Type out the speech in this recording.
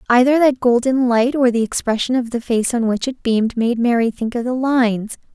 Either that golden light or the expression of the face on which it beamed made Mary think of the lines,